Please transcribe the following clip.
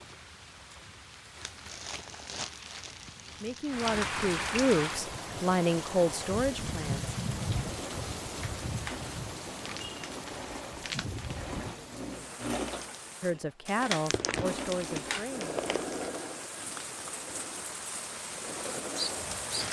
Making waterproof roofs, lining cold storage plants, herds of cattle, or stores of grain.